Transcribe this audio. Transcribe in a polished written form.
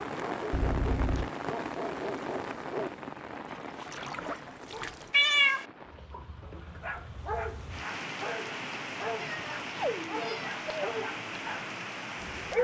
(no speech)